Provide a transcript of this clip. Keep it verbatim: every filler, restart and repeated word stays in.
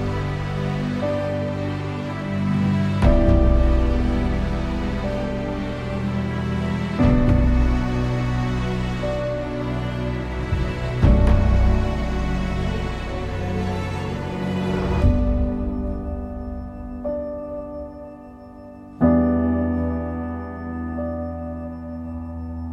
(no speech)